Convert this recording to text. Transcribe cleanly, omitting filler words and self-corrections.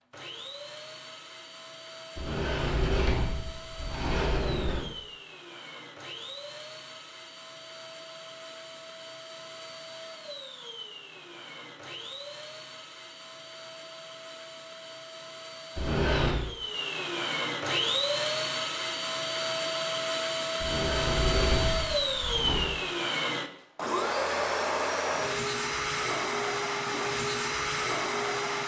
(no speech)